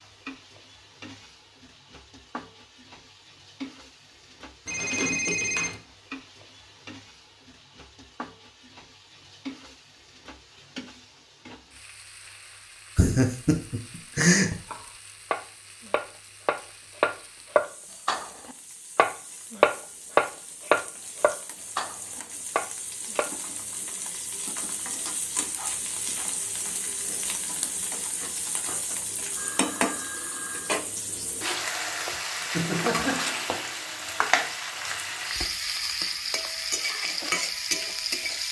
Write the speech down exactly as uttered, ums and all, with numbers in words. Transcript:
(no speech)